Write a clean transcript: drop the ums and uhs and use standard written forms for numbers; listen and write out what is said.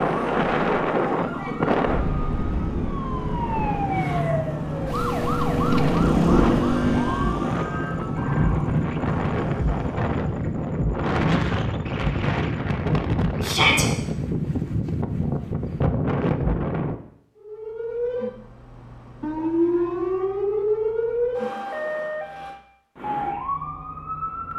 (no speech)